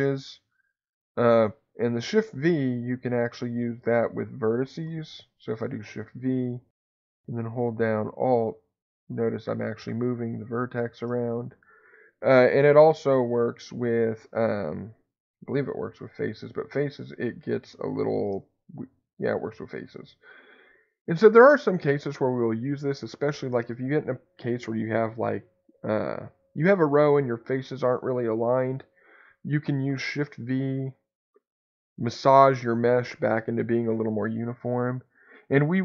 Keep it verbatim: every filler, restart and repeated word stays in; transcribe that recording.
is. Uh, in the Shift V, you can actually use that with vertices. So if I do Shift V and then hold down Alt, notice I'm actually moving the vertex around. Uh, and it also works with, um, I believe it works with faces, but faces, it gets a little, yeah, it works with faces. And so there are some cases where we will use this, especially like if you get in a case where you have like, uh, you have a row and your faces aren't really aligned, you can use Shift V, massage your mesh back into being a little more uniform. And we